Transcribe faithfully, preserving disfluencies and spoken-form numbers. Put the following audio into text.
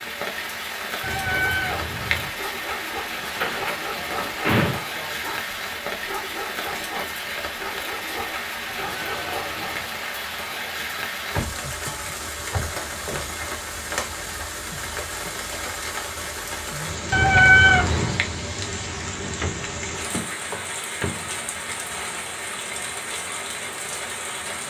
(no speech)